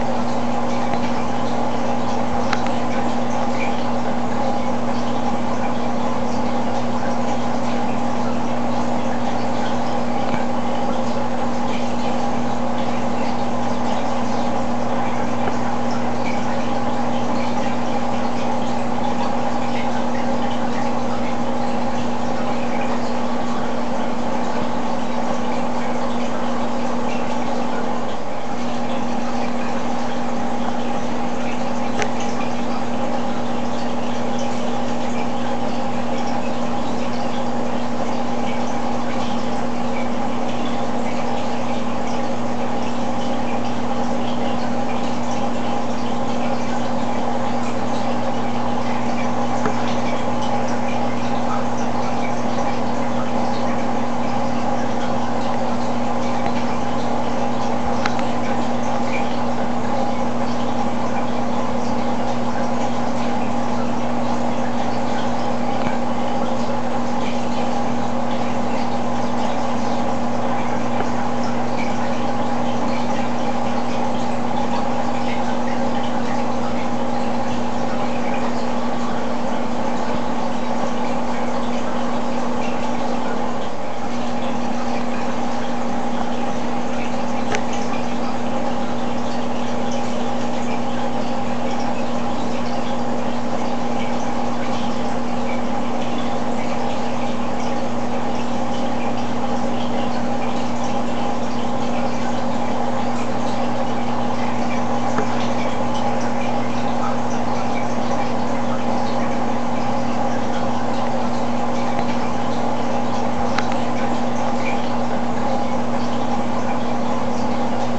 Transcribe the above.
(no speech)